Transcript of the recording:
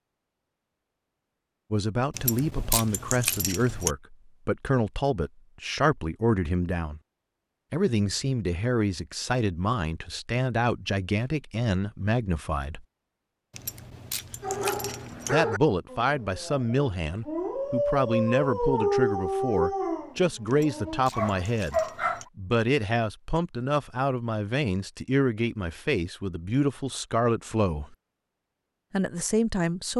was about to leap upon the crest of the earthwork, but Colonel Talbot sharply ordered him down. Everything seemed to Harry's excited mind to stand out gigantic and magnified. That bullet, fired by some mill hand, who probably never pulled a trigger before, just grazed the top of my head, but it has pumped enough out of my veins to irrigate my face with a beautiful scarlet flow. And at the same time, so